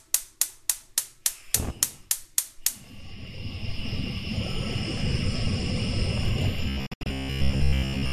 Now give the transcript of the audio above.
(no speech)